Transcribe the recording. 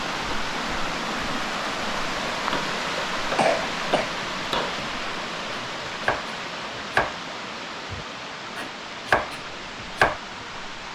(no speech)